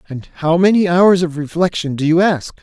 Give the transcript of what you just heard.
And how many hours of reflection do you ask?